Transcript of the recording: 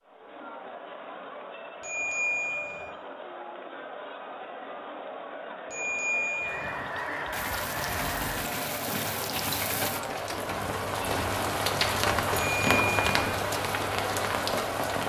(no speech)